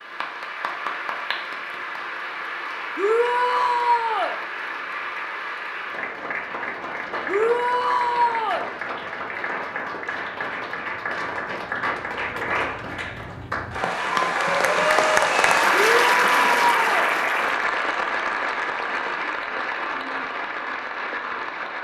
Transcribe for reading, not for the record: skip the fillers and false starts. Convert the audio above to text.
(no speech)